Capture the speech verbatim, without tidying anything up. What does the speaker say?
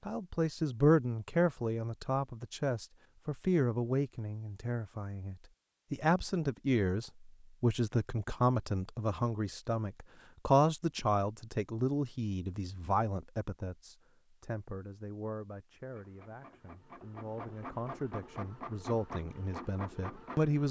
Kyle placed his burden carefully on the top of the chest for fear of awakening and terrifying it. The absence of ears, which is the concomitant of a hungry stomach, caused the child to take little heed of these violent epithets, tempered as they were by charity of action involving a contradiction resulting in his benefit. But he was